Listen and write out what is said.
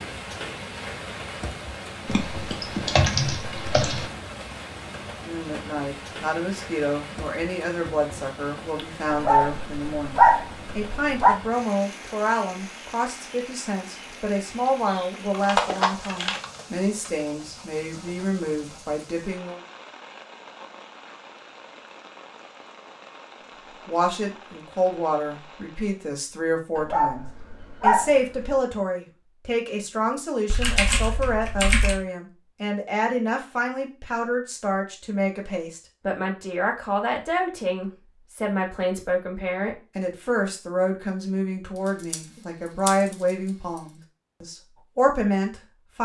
And at night, not a mosquito nor any other bloodsucker will be found there in the morning. A pint of bromochloralum costs 50 cents, but a small vial will last a long time. Many stains may be removed by dipping. Wash it in cold water. Repeat this 3 or 4 times. A safe depilatory. Take a strong solution of sulfuret of barium and add enough finely powdered starch to make a paste. But my dear, I call that doting, said my plain-spoken parent. And at first the road comes moving toward me like a bride waving palms. Orpiment